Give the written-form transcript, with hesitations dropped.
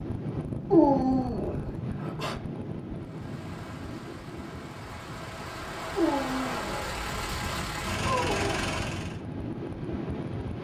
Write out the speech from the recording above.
(no speech)